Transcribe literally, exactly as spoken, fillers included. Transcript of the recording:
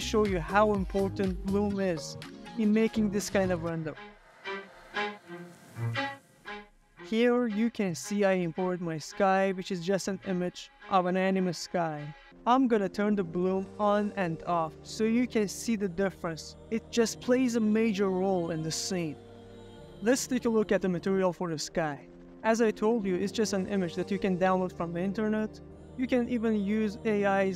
show you how important bloom is in making this kind of render. Here you can see I imported my sky, which is just an image of an anime sky. I'm gonna turn the bloom on and off so you can see the difference. It just plays a major role in the scene. Let's take a look at the material for the sky. As I told you, it's just an image that you can download from the internet. You can even use A I's